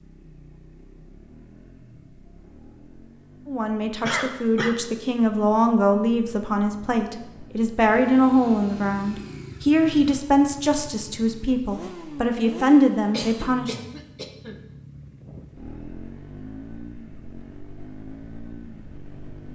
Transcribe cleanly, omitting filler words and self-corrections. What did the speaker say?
No one may touch the food which the king of Loango leaves upon his plate. It is buried in a hole in the ground. Here he dispensed justice to his people, but if he offended them, they punished him.